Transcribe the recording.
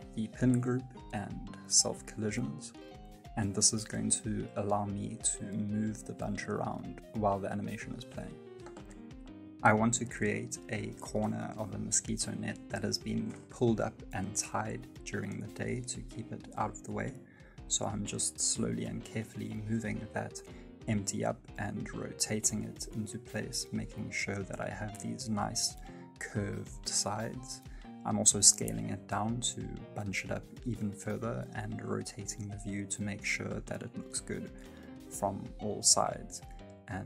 the pin group and self collisions, and this is going to allow me to move the bunch around while the animation is playing. I want to create a corner of a mosquito net that has been pulled up and tied during the day to keep it out of the way. So I'm just slowly and carefully moving that empty up and rotating it into place, making sure that I have these nice curved sides. I'm also scaling it down to bunch it up even further and rotating the view to make sure that it looks good from all sides. And